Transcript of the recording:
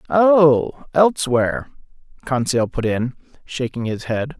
Oh, elsewhere, Conseil put in, shaking his head.